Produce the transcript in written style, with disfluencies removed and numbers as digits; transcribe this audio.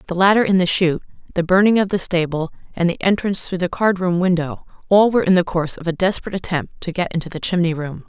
The ladder in the chute, the burning of the stable, and the entrance through the card room window all were in the course of a desperate attempt to get into the chimney room.